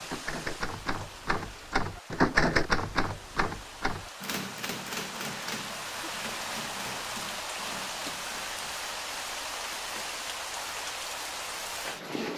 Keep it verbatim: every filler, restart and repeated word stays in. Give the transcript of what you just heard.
(no speech)